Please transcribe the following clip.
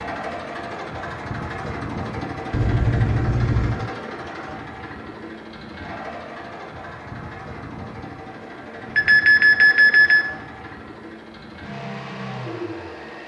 (no speech)